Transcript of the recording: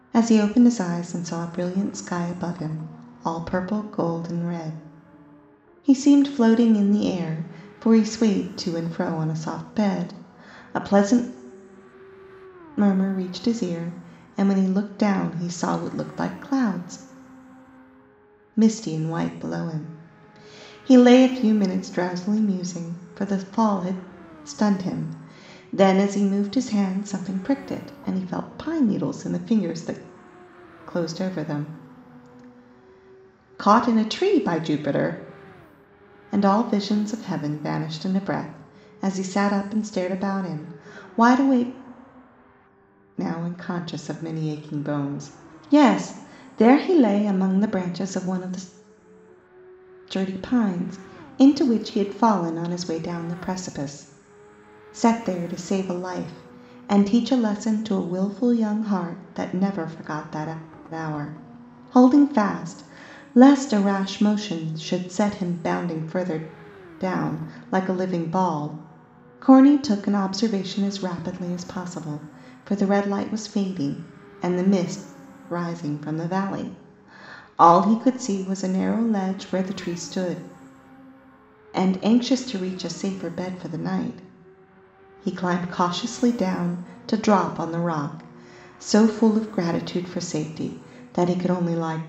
As he opened his eyes and saw a brilliant sky above him, all purple, gold, and red. He seemed floating in the air, for he swayed to and fro on a soft bed. A pleasant murmur reached his ear, and when he looked down he saw what looked like clouds, misty and white below him. He lay a few minutes drowsily musing, for the fall had stunned him. Then, as he moved his hand, something pricked it, and he felt pine needles in the fingers that closed over them. Caught in a tree, by Jupiter! And all visions of heaven vanished in a breath, as he sat up and stared about him, wide awake now and conscious of many aching bones. Yes, there he lay among the branches of one of the sturdy pines, into which he had fallen on his way down the precipice, set there to save a life and teach a lesson to a willful young heart that never forgot that hour, holding fast, lest a rash motion should set him bounding further down like a living ball. Corney took an observation as rapidly as possible, for the red light was fading and the mist rising from the valley. All he could see was a narrow ledge where the tree stood, and anxious to reach a safer bed for the night, he climbed cautiously down to drop on the rock, so full of gratitude for safety that he could only lie